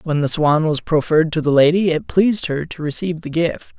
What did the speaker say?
When the swan was proffered to the lady, it pleased her to receive the gift.